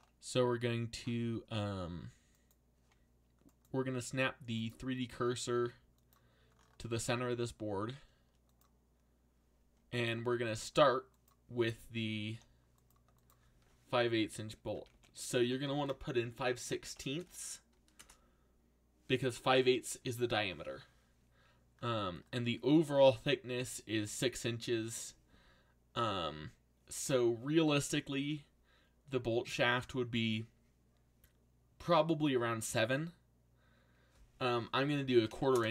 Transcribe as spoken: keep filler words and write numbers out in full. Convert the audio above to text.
So we're going to um, we're going to snap the three D cursor to the center of this board, and we're going to start with the five eighths inch bolt. So you're going to want to put in five sixteenths because five eighths is the diameter. Um, and the overall thickness is six inches. Um, so realistically, the bolt shaft would be probably around seven. Um, I'm going to do a quarter inch.